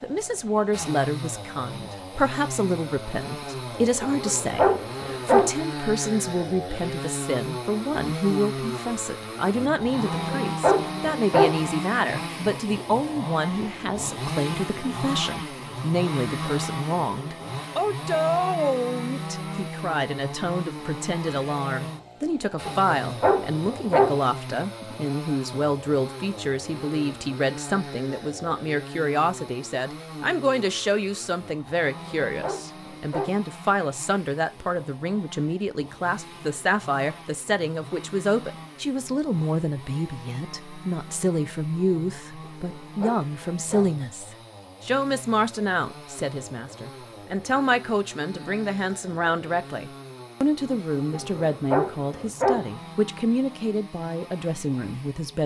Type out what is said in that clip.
But Mrs. Wardour's letter was kind, perhaps a little repentant. It is hard to say, for 10 persons will repent of a sin for one who will confess it. I do not mean to the priest. That may be an easy matter, but to the only one who has some claim to the confession, namely the person wronged. "Oh, don't!" he cried in a tone of pretended alarm. Then he took a file, and looking at Galofta, in whose well-drilled features he believed he read something that was not mere curiosity, said, "I'm going to show you something very curious," and began to file asunder that part of the ring which immediately clasped the sapphire, the setting of which was open. She was little more than a baby yet, not silly from youth, but young from silliness. "Show Miss Marston out," said his master, "and tell my coachman to bring the hansom round directly." Into the room Mr. Redmain called his study, which communicated by a dressing room with his bedroom.